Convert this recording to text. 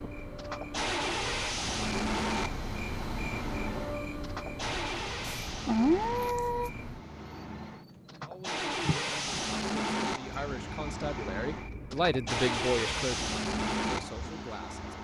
The Irish Constabulary lighted the big boyish clergyman with their social glasses.